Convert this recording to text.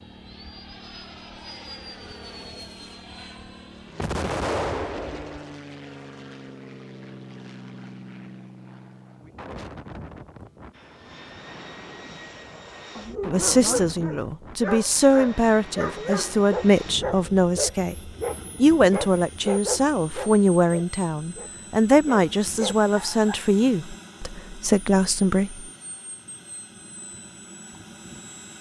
The sisters-in-law to be so imperative as to admit of no escape. You went to a lecture yourself when you were in town, and they might just as well have sent for you, said Glastonbury.